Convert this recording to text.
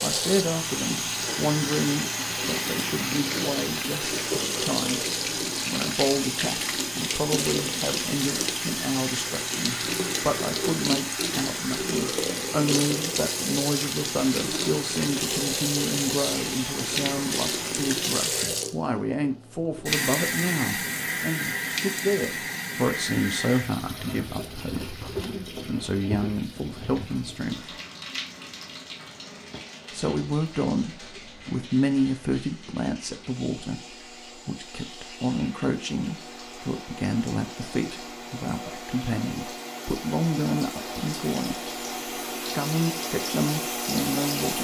like better, because I'm wondering that they should give away just time when a bold attack and probably have ended in our destruction. But I could make out nothing, only that the noise of the thunder still seemed to continue and grow into a sound like a fierce rush. Why, we ain't 4 foot above it now, and look there. For it seemed so hard to give up hope, and so young and full of health and strength. So we worked on, with many a furtive glance at the water, which kept on encroaching till it began to lap the feet of our black companions. Put Long Gun up and corner. Come and fetch them when no water